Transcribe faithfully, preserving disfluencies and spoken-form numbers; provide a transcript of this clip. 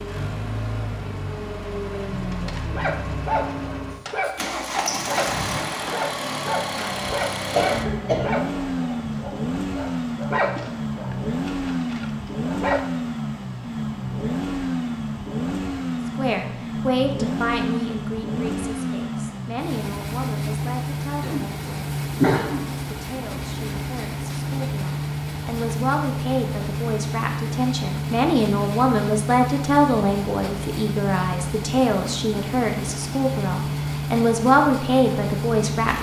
Square waved defiantly and greeted Reese's face. Many an old woman was glad to tell him that the tales she had heard as a schoolgirl, and was well repaid by the boy's rapt attention. Many an old woman was glad to tell the lame boy with the eager eyes the tales she had heard as a schoolgirl, and was well repaid by the boy's rapt